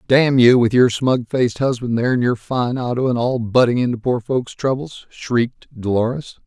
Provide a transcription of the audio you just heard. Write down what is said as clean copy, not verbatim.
Damn you with your smug-faced husband there and your fine auto and all butting into poor folks' troubles, shrieked Dolores.